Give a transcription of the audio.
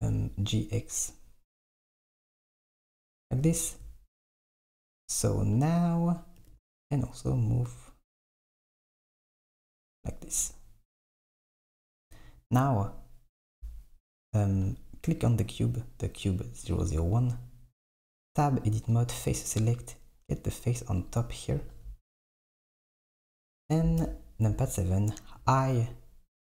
and gx like this. So now, and also move like this. Now click on the cube 001, tab edit mode, face select, get the face on top here, and numpad 7 eye